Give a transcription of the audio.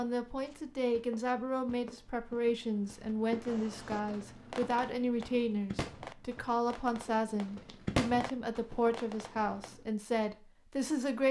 On the appointed day, Genzaburo made his preparations and went in disguise, without any retainers, to call upon Sazin, who met him at the porch of his house, and said, "This is a great